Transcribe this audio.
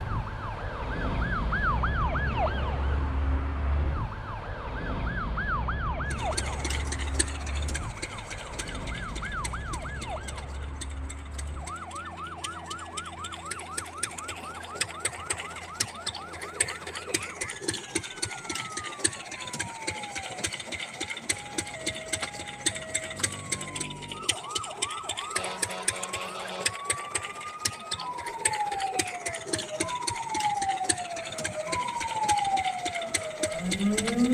(no speech)